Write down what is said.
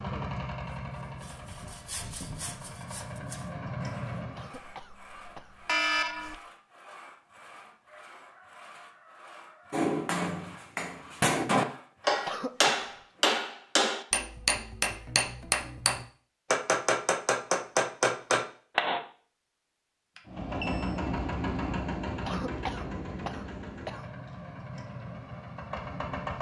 (no speech)